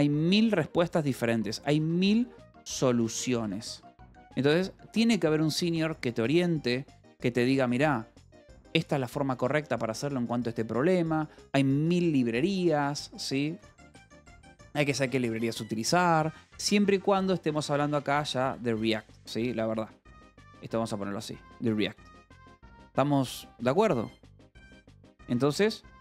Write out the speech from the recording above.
hay 1000 respuestas diferentes, hay 1000 soluciones. Entonces tiene que haber un senior que te oriente, que te diga, mirá, esta es la forma correcta para hacerlo en cuanto a este problema. Hay 1000 librerías, ¿sí? Hay que saber qué librerías utilizar. Siempre y cuando estemos hablando acá ya de React, ¿sí? La verdad. Esto vamos a ponerlo así, de React. ¿Estamos de acuerdo? Entonces,